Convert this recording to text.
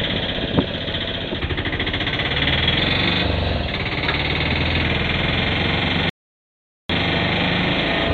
(no speech)